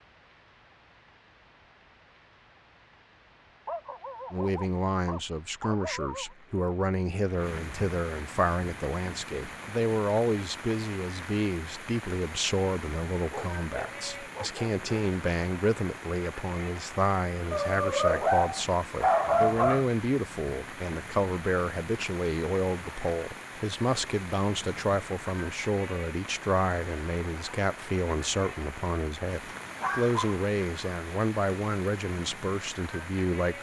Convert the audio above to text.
Waving lines of skirmishers who are running hither and thither and firing at the landscape. They were always busy as bees, deeply absorbed in their little combats. His canteen banged rhythmically upon his thigh, and his haversack bobbed softly. They were new and beautiful, and the color-bearer habitually oiled the pole. His musket bounced a trifle from his shoulder at each stride and made his cap feel uncertain upon his head. Blazing rays, and one by one regiments burst into view like